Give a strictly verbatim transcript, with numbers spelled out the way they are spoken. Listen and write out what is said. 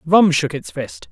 Rum shook its fist.